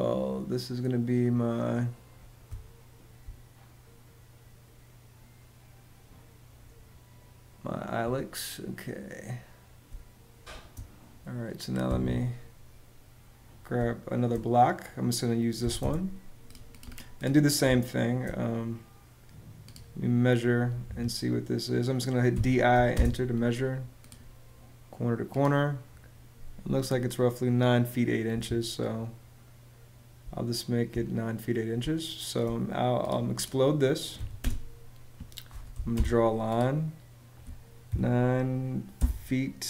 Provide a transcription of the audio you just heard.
Oh, this is going to be my Alex. Okay. Alright, so now let me grab another black. I'm just going to use this one and do the same thing. Let me measure and see what this is. I'm just going to hit DI, enter to measure corner to corner. It looks like it's roughly 9 feet 8 inches, so I'll just make it 9 feet 8 inches. So I'll explode this. I'm going to draw a line 9 feet